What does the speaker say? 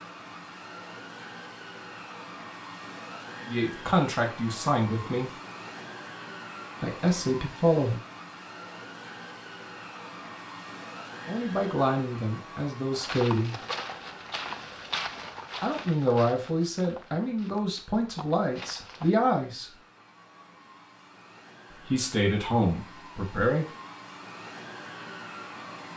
The contract you signed with me. I essayed to follow him, only by glancing them as those sturdy. I don't mean the rifle, he said. I mean those points of lights. The eyes. He stayed at home, preparing.